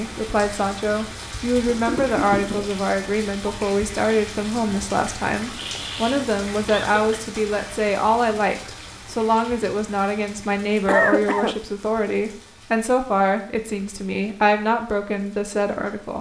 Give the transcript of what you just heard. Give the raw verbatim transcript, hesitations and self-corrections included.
replied Sancho. You would remember the articles of our agreement before we started from home this last time. One of them was that I was to be let say all I liked, so long as it was not against my neighbour or your worship's authority. And so far, it seems to me, I have not broken the said article.